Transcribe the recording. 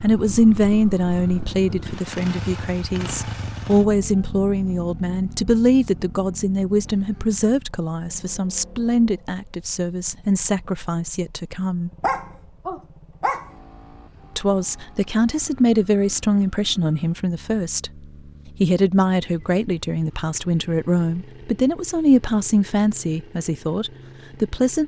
And it was in vain that Ione pleaded for the friend of Eucrates, always imploring the old man to believe that the gods in their wisdom had preserved Callias for some splendid act of service and sacrifice yet to come. 'Twas, the Countess had made a very strong impression on him from the first. He had admired her greatly during the past winter at Rome, but then it was only a passing fancy, as he thought. The pleasant